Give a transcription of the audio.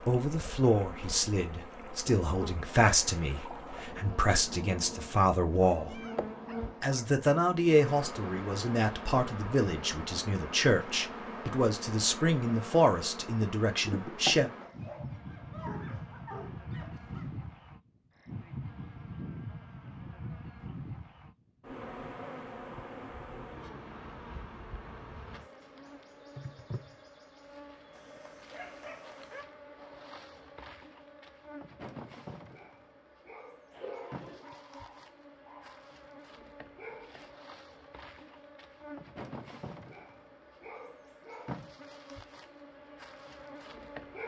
Over the floor he slid, still holding fast to me, and pressed against the farther wall. As the Thénardier hostelry was in that part of the village which is near the church, it was to the spring in the forest in the direction of Che.